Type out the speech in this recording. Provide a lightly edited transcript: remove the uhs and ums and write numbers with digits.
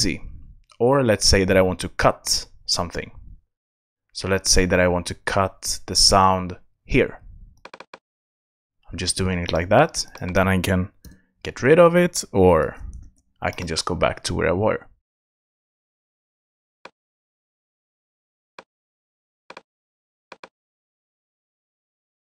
Or let's say that I want to cut something. So let's say that I want to cut the sound here. I'm just doing it like that, and then I can get rid of it, or I can just go back to where I were.